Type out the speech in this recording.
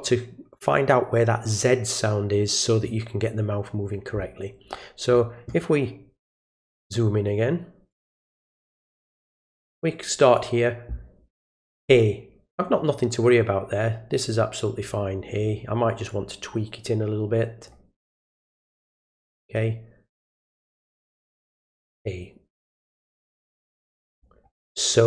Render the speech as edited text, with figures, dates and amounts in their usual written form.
to find out where that Z sound is so that you can get the mouth moving correctly. So if we zoom in again, we start here. A. I've got nothing to worry about there. This is absolutely fine. Hey, I might just want to tweak it in a little bit. Okay. A. So